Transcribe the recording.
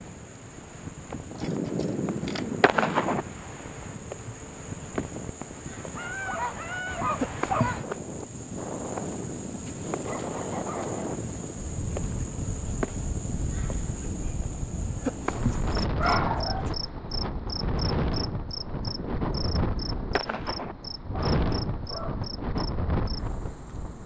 (no speech)